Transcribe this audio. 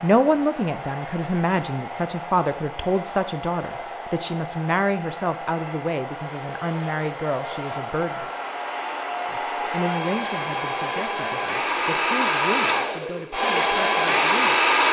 No one looking at them could have imagined that such a father could have told such a daughter that she must marry herself out of the way because as an unmarried girl she was a burden. And an arrangement had been suggested to her that his room should go to pay the price of his room.